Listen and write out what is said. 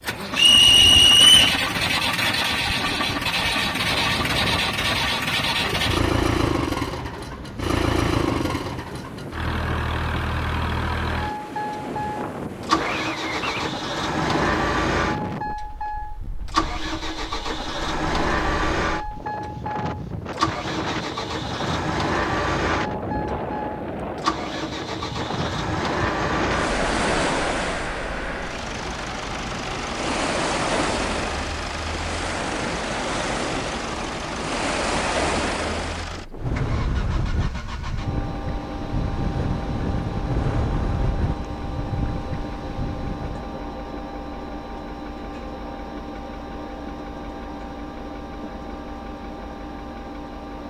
(no speech)